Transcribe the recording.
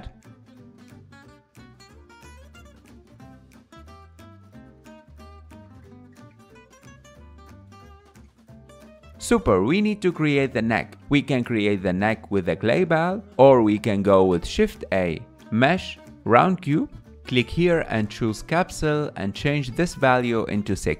Super, we need to create the neck. We can create the neck with a clay ball, or we can go with Shift A, Mesh, Round Cube. Click here and choose Capsule and change this value into 6.